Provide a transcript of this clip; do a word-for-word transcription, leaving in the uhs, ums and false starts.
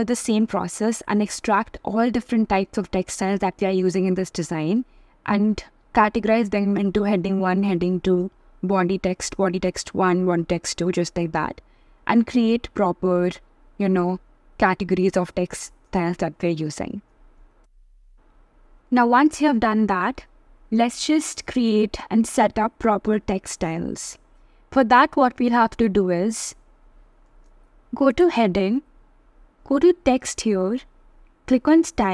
the same process and extract all different types of textiles that we are using in this design and categorize them into heading one, heading two, body text, body text one, body text two, just like that, and create proper, you know, categories of textiles that we're using. Now, once you have done that, let's just create and set up proper textiles. For that, what we'll have to do is go to heading, go to text here, click on style.